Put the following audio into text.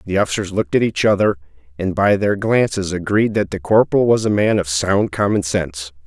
The officers looked at each other, and by their glances agreed that the corporal was a man of sound common sense.